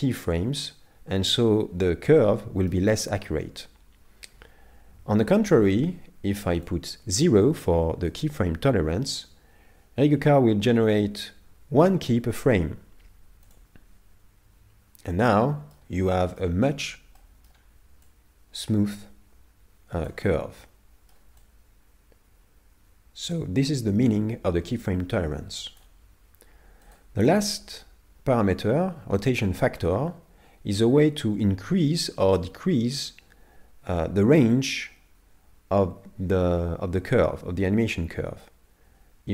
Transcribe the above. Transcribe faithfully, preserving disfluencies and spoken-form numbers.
keyframes, and so the curve will be less accurate. On the contrary, if I put zero for the keyframe tolerance, ErigoCAD will generate one key per frame. And now you have a much smooth uh, curve. So this is the meaning of the keyframe tolerance. The last parameter, rotation factor, is a way to increase or decrease uh, the range of the, of the curve, of the animation curve.